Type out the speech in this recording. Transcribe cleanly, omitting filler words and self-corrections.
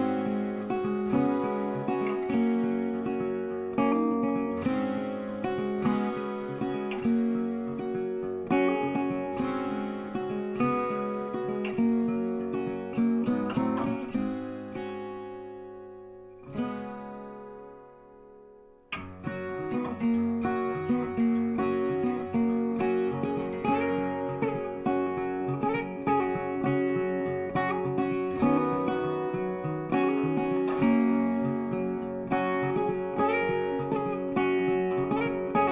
(no speech)